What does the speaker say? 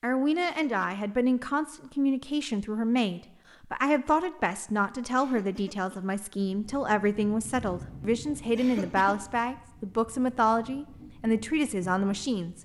Erwina and I had been in constant communication through her maid, but I had thought it best not to tell her the details of my scheme till everything was settled. Provisions hidden in the ballast bags, the books of mythology, and the treatises on the machines,